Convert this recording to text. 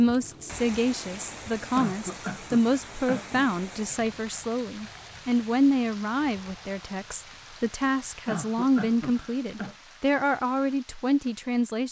The most sagacious, the calmest, the most profound decipher slowly, and when they arrive with their text, the task has long been completed. There are already 20 translations